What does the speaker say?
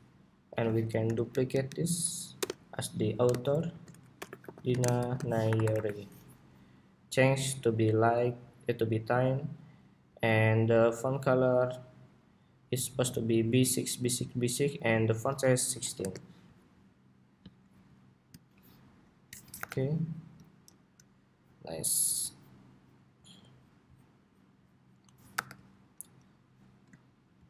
and we can duplicate this as the author Dina Nayeri. Change to be like to be time, and the font color is supposed to be B6, and the font size 16. Okay, nice.